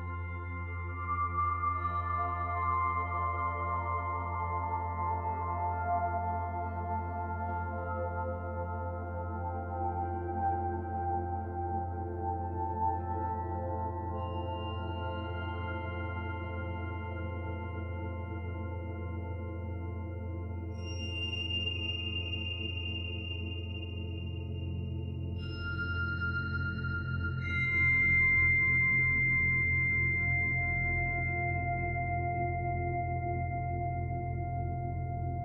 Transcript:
(no speech)